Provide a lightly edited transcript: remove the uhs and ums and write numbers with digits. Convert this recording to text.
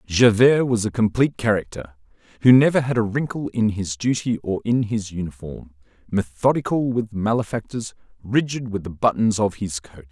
Javert was a complete character, who never had a wrinkle in his duty or in his uniform, methodical with malefactors, rigid with the buttons of his coat.